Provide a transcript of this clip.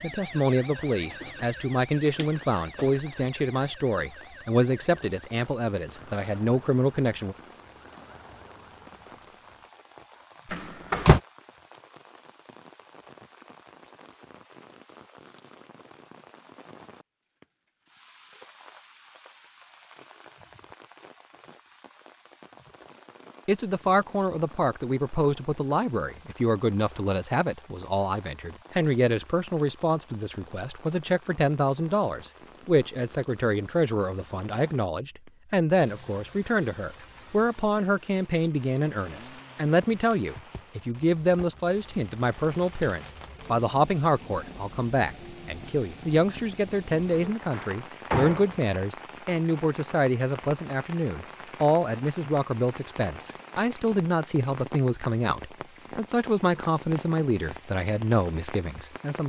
The testimony of the police as to my condition when found fully substantiated my story and was accepted as ample evidence that I had no criminal connection with. It's at the far corner of the park that we propose to put the library, if you are good enough to let us have it, was all I ventured. Henrietta's personal response to this request was a check for $10,000, which, as secretary and treasurer of the fund, I acknowledged, and then, of course, returned to her, whereupon her campaign began in earnest. And let me tell you, if you give them the slightest hint of my personal appearance, by the hopping Harcourt, I'll come back and kill you. The youngsters get their 10 days in the country, learn good manners, and Newport society has a pleasant afternoon, all at Mrs. Rockerbilt's expense. I still did not see how the thing was coming out, but such was my confidence in my leader that I had no misgivings. As some